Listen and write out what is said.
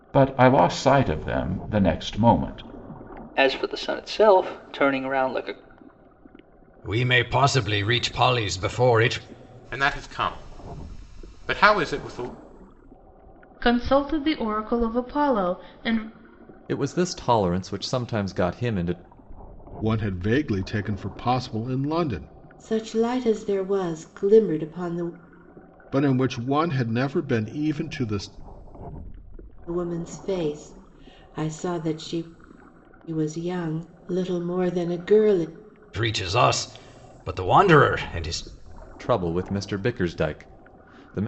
but I lost sight of them the next moment. As for the sun itself, turning around like a... We may possibly reach Polly's before it... And that has come. But how is it with the... Consulted the oracle of Apollo, and... It was this tolerance which sometimes got him into... One had vaguely taken for possible in London. Such light as there was glimmered upon the... But in which one had never been even to the woman's face. I saw that she was young, little more than a girl. It reaches us, but the Wanderer and his... Trouble with Mr. Bickersdyke.